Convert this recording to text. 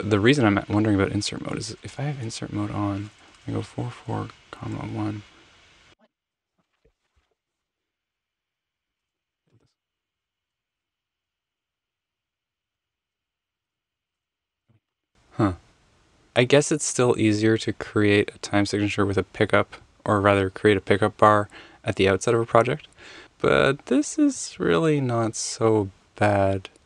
the reason I'm wondering about insert mode is if I have insert mode on, I go 4, 1. I guess it's still easier to create a time signature with a pickup, or rather create a pickup bar at the outset of a project, but this is really not so bad.